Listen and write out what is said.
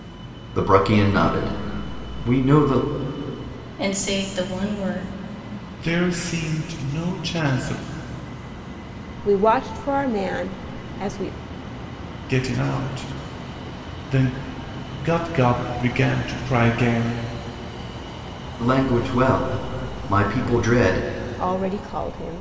The Bruckian nodded. We know the... And say the one word. There seemed no chance of... We watched for our man as we... Getting out. Then Gut began to cry again. Language well. My people dread. Already called him.